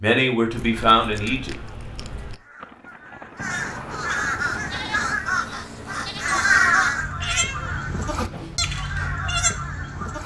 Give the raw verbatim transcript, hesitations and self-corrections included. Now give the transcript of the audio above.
Many were to be found in Egypt.